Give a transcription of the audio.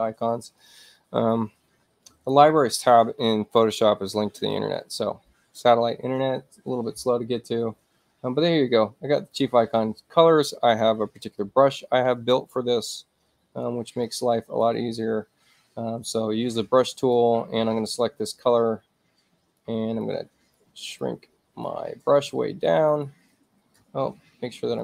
icons. The Libraries tab in Photoshop is linked to the internet. So satellite internet, a little bit slow to get to. But there you go. I got the chief icon colors. I have a particular brush I have built for this, which makes life a lot easier. So use the brush tool, and I'm going to select this color, and I'm going to shrink my brush way down. Oh, make sure that I'm